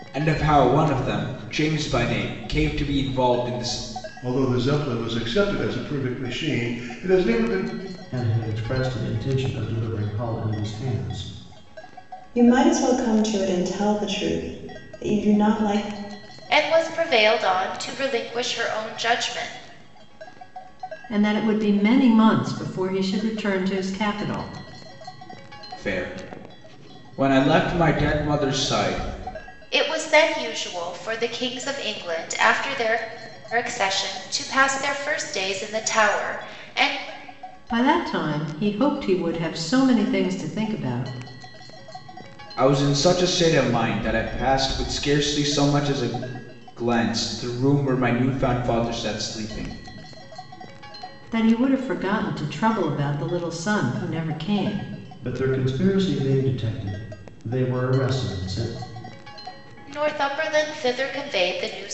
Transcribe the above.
and of how one of them, James by name, came to be involved in this. Although the Zeppelin was accepted as a perfect machine, it has never been... and had expressed an intention of delivering Hull into his hands. You might as well come to it and tell the truth, that you do not like... and was prevailed on to relinquish her own judgment. And that it would be many months before he should return to his capital. Fair. When I left my dead mother's side, it was then usual for the kings of England, after their accession, to pass their first days in the Tower, and by that time he hoped he would have so many things to think about. I was in such a state of mind that I passed with scarcely so much as a glance the room where my newfound father sat sleeping. That he would have forgotten to trouble about the little son who never came. But their conspiracy being detected, they were arrested and sent Northumberland thither conveyed the news